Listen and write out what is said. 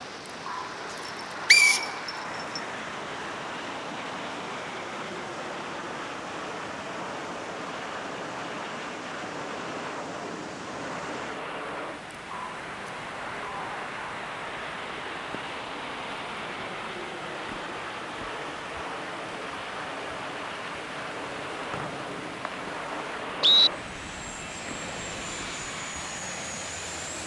(no speech)